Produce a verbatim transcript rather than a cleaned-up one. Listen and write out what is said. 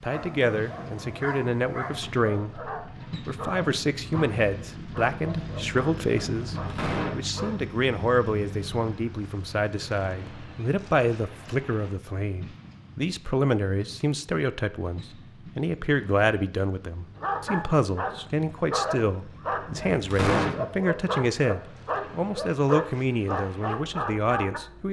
Tied together and secured in a network of string were five or six human heads, blackened, shriveled faces, which seemed to grin horribly as they swung deeply from side to side, lit up by the flicker of the flame. These preliminaries seemed stereotyped ones, and he appeared glad to be done with them. He seemed puzzled, standing quite still, his hands raised, a finger touching his head, almost as a low comedian does when he wishes the audience, who